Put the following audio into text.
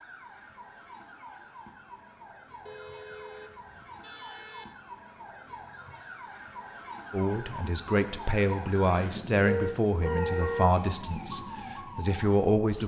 Bored, and his great pale blue eyes staring before him into the far distance, as if he were always